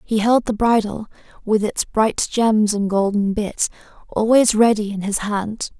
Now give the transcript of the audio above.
He held the bridle, with its bright gems and golden bit, always ready in his hand.